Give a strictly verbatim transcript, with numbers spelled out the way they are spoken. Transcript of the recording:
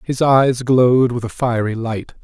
His eyes glowed with a fiery light.